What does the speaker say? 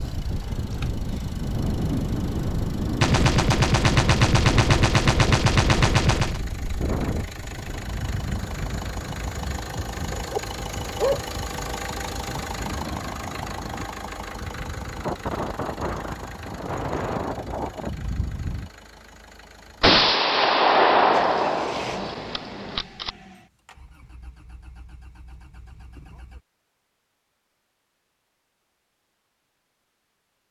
(no speech)